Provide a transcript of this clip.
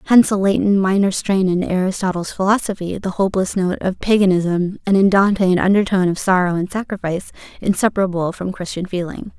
hence a latent minor strain in Aristotle's philosophy, the hopeless note of paganism, and in Dante an undertone of sorrow and sacrifice inseparable from Christian feeling.